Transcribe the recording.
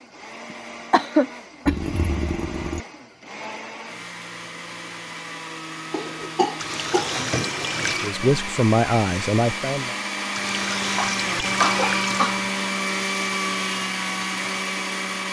Whisked from my eyes, and I found